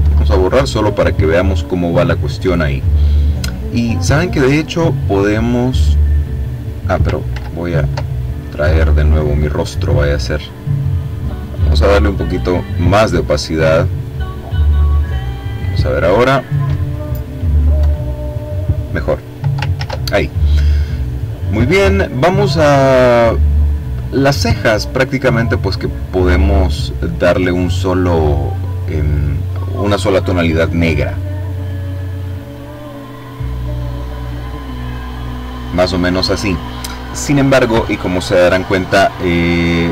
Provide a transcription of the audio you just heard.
Vamos a borrar solo para que veamos cómo va la cuestión ahí. Y saben que de hecho podemos... pero voy a traer de nuevo mi rostro, vaya a ser. Vamos a darle un poquito más de opacidad. Vamos a ver ahora. Mejor. Ahí. Muy bien, vamos a las cejas. Prácticamente pues que podemos darle una sola tonalidad negra. Más o menos así. Sin embargo, y como se darán cuenta,